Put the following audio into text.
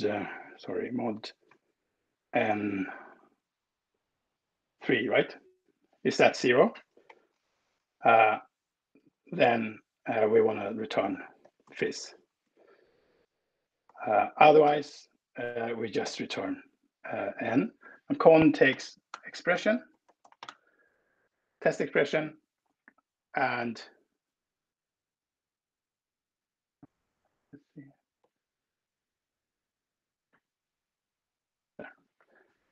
n3, right? Is that 0? Then we want to return fizz. Otherwise, we just return n. And con takes expression, test expression, and let's see.